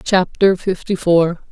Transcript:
Chapter 54